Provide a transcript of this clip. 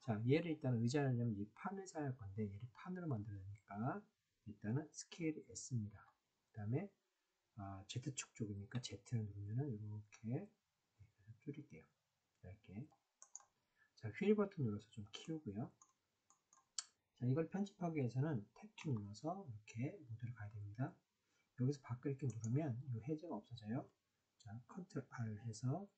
자, 얘를 일단 의자냐면 이 판을 사용할 건데 얘를 판으로 만들어야 되니까 일단은 스케일이 S입니다. 그 다음에 Z축 쪽이니까 Z를 누르면은 이렇게 줄일게요. 이렇게. 자, 휠 버튼 눌러서 좀 키우고요. 자, 이걸 편집하기 위해서는 탭2 눌러서 이렇게 모드를 가야 됩니다. 여기서 밖을 이렇게 누르면 이 해제가 없어져요. 자, Ctrl R 해서